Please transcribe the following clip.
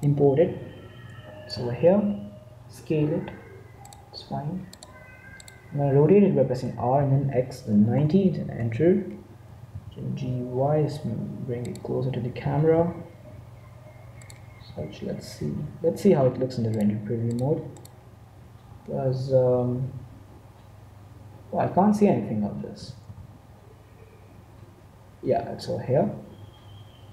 import it. So over here, scale it, it's fine. I'm going to rotate it by pressing R and then X and 90, then enter. Then GUI, bring it closer to the camera. Such, let's see how it looks in the render preview mode. Because well, I can't see anything of this. Yeah, it's over here.